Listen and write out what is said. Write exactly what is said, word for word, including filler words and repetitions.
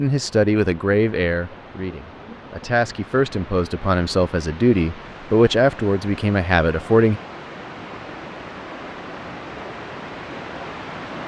in his study with a grave air, reading, a task he first imposed upon himself as a duty, but which afterwards became a habit, affording